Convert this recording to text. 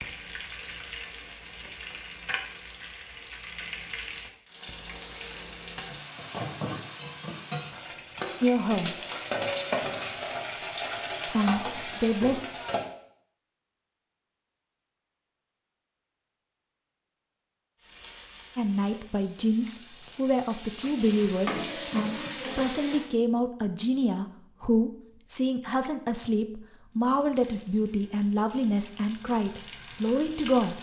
Your home, and they bless a night by jinns who were of the true believers, and presently came out a genia who, seeing Hassan asleep, marveled at his beauty and loveliness and cried, "Glory to God!